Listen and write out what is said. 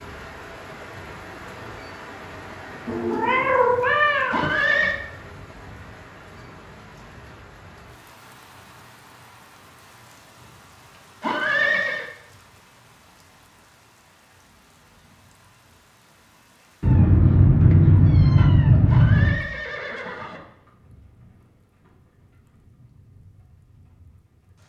(no speech)